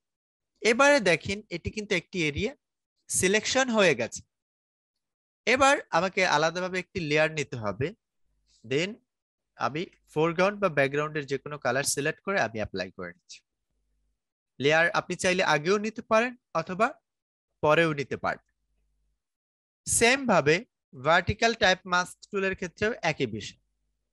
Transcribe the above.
এবারে দেখেন এটি কিন্তু একটি এরিয়া সিলেকশন হয়ে গেছে। এবার আমাকে আলাদাভাবে একটি লেয়ার নিতে হবে। দেন আমি ফোরগ্রাউন্ড বা ব্যাকগ্রাউন্ডের যে কোনো কালার সিলেক্ট করে আমি অ্যাপ্লাই করে নিচ্ছি। লেয়ার আপনি চাইলে আগেও নিতে পারেন অথবা পরেও নিতে পারেন। সেম ভাবে ভার্টিক্যাল টাইপ মাস্ক টুলের ক্ষেত্রেও একই বিষয়।